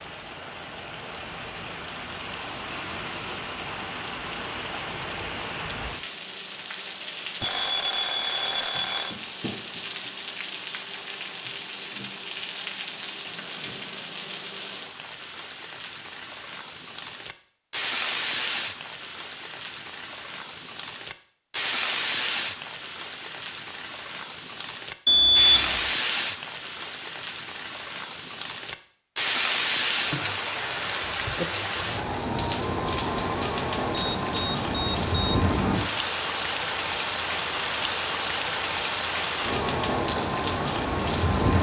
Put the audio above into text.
(no speech)